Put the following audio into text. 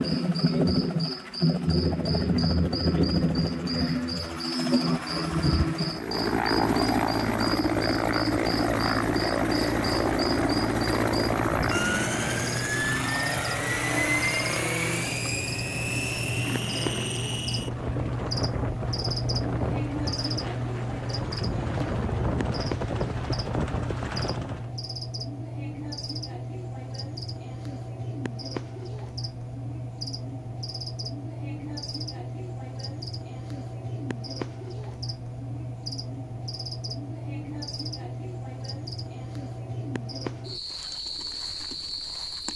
(no speech)